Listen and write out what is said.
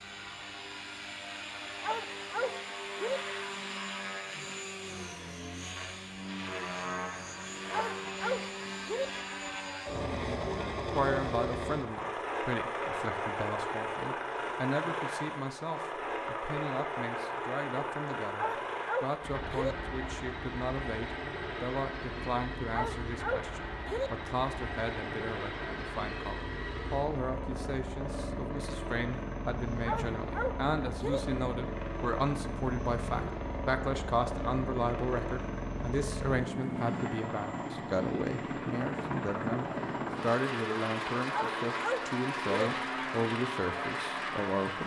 Acquire and buy a friend of mine. Pretty, reflected Bella scornfully. I never could see it myself. A penny upmates, dragged up from the gutter, got to a point which she could not evade. Bella declined to answer his question, but tossed her head and bit her lip with a fine color. All her accusations of Mrs. Vrain had been made generally, and, as Lucy noted, were unsupported by fact. Backlash caused an unreliable record, and this arrangement had to be abandoned. She got away. Mayor from Debenham started with a lantern to fetch to and fro over the surface of our